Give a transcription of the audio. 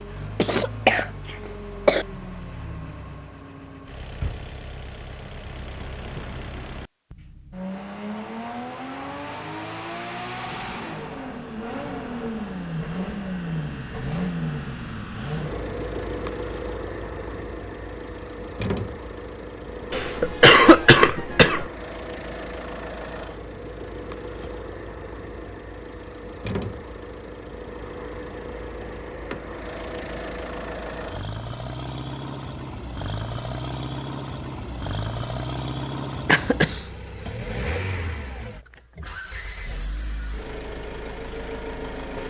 (no speech)